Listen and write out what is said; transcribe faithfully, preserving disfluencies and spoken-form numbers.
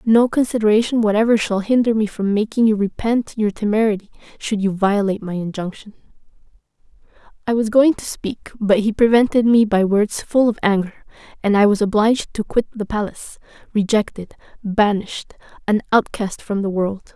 No consideration whatever shall hinder me from making you repent your temerity, should you violate my injunction." I was going to speak, but he prevented me by words full of anger, and I was obliged to quit the palace, rejected, banished, an outcast from the world.